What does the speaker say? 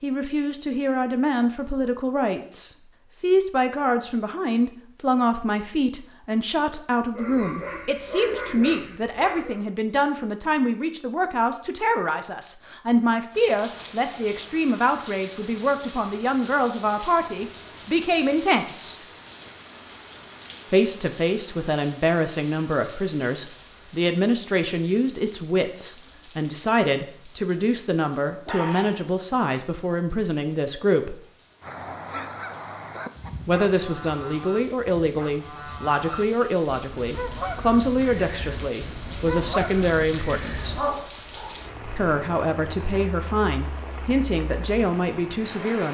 He refused to hear our demand for political rights. Seized by guards from behind, flung off my feet, and shot out of the room. It seemed to me that everything had been done from the time we reached the workhouse to terrorize us, and my fear, lest the extreme of outrage would be worked upon the young girls of our party, became intense. Face to face with an embarrassing number of prisoners, the administration used its wits and decided to reduce the number to a manageable size before imprisoning this group. Whether this was done legally or illegally, logically or illogically, clumsily or dexterously, was of secondary importance. Her, however, to pay her fine, hinting that jail might be too severe on